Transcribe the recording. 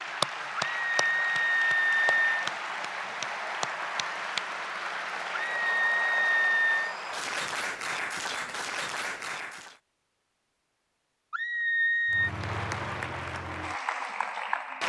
(no speech)